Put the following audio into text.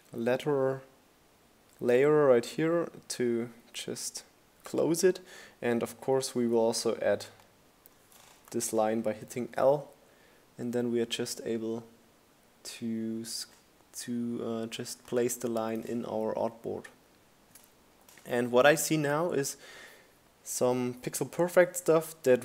layer right here to just close it, and of course we will also add this line by hitting L, and then we are just able to just place the line in our artboard. And what I see now is some pixel perfect stuff that